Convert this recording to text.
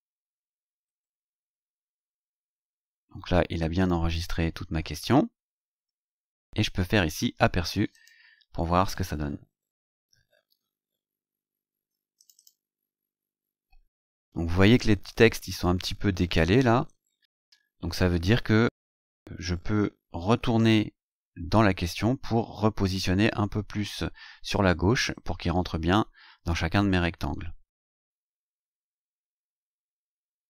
Donc là, il a bien enregistré toute ma question. Et je peux faire ici aperçu pour voir ce que ça donne. Donc vous voyez que les textes ils sont un petit peu décalés là. Donc ça veut dire que je peux retourner dans la question pour repositionner un peu plus sur la gauche pour qu'il rentre bien dans chacun de mes rectangles.